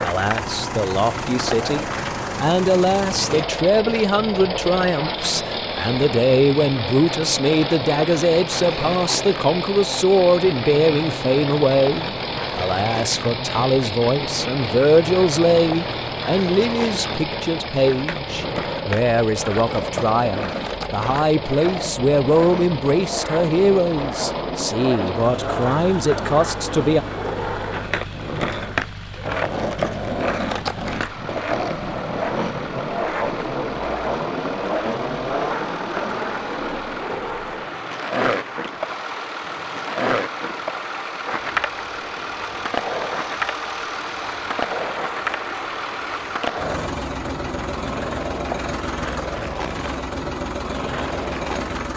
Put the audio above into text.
Alas, the lofty city, and alas, the trebly 100 triumphs, and the day when Brutus made the dagger's edge surpass the conqueror's sword in bearing fame away. Alas for Tully's voice, and Virgil's lay, and Livy's pictured page. Where is the rock of triumph, the high place where Rome embraced her heroes? See what crimes it costs to be